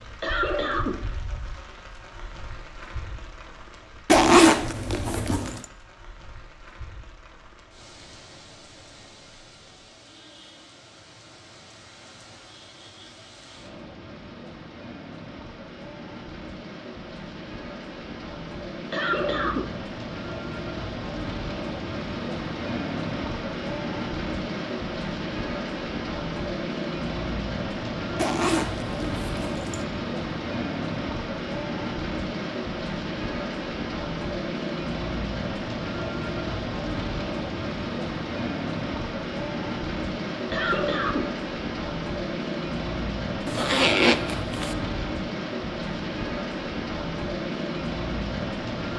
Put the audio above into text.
(no speech)